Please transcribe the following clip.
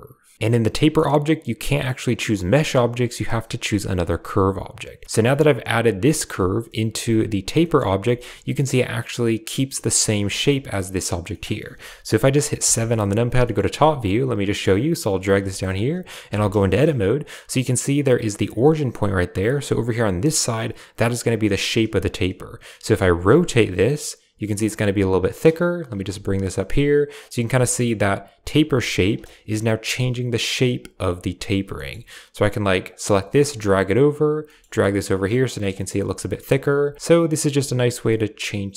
And in the taper object, you can't actually choose mesh objects, you have to choose another curve object. So now that I've added this curve into the taper object, you can see it actually keeps the same shape as this object here. So if I just hit 7 on the numpad to go to top view, let me just show you. So I'll drag this down here and I'll go into edit mode. So you can see there is the origin point right there. So over here on this side, that is going to be the shape of the taper. So if I rotate this, you can see it's going to be a little bit thicker. Let me just bring this up here. So you can kind of see that taper shape is now changing the shape of the tapering. So I can like select this, drag it over, drag this over here. So now you can see it looks a bit thicker. So this is just a nice way to change